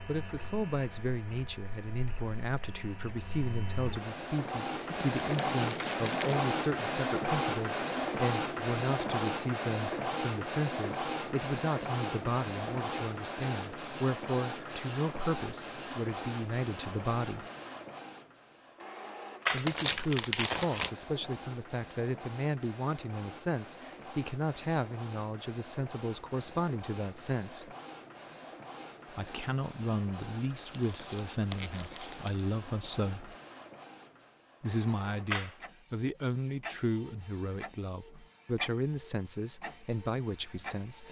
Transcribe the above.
But if the soul by its very nature had an inborn aptitude for receiving intelligible species through the influence of only certain separate principles, and were not to receive them from the senses, it would not need the body in order to understand, wherefore to no purpose would it be united to the body. And this is proved to be false, especially from the fact that if a man be wanting in a sense, he cannot have any knowledge of the sensibles corresponding to that sense. I cannot run the least risk of offending her. I love her so. This is my idea of the only true and heroic love, which are in the senses, and by which we sense,